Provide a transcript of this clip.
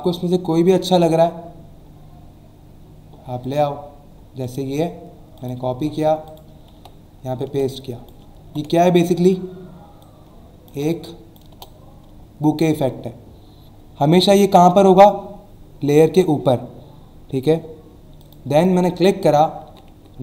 आपको इसमें से कोई भी अच्छा लग रहा है आप ले आओ। जैसे कि ये मैंने कॉपी किया, यहाँ पे पेस्ट किया। ये क्या है? बेसिकली एक बुके इफेक्ट है। हमेशा ये कहाँ पर होगा? लेयर के ऊपर, ठीक है। देन मैंने क्लिक करा,